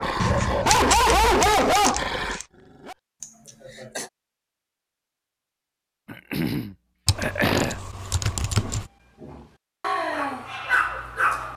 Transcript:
(no speech)